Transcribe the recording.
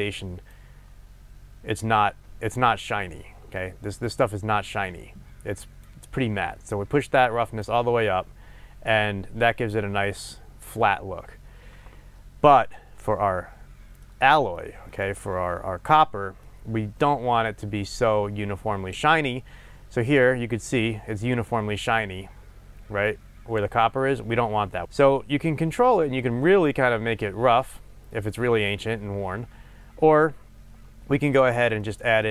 it's not shiny. Okay, this stuff is not shiny. It's pretty matte. So we push that roughness all the way up, and that gives it a nice flat look. But for our alloy, okay, for our copper, we don't want it to be so uniformly shiny. So here you could see it's uniformly shiny, right, where the copper is. We don't want that. So you can control it, and you can really kind of make it rough if it's really ancient and worn, or we can go ahead and just add in